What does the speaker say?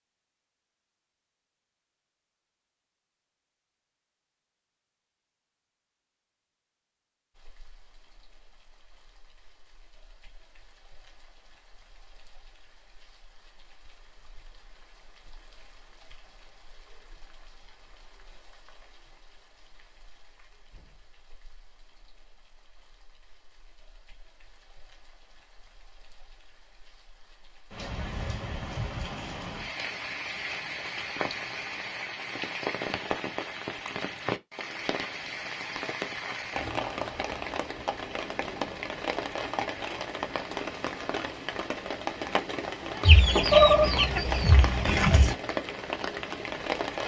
(no speech)